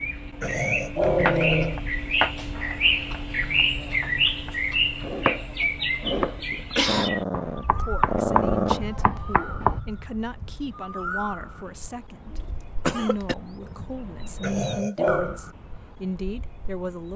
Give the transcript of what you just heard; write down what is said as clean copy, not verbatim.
Torque's an enchanted pool, and could not keep under water for a second. He knew with coldness and indifference. Indeed, there was a